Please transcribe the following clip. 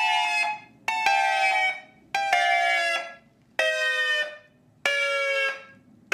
(no speech)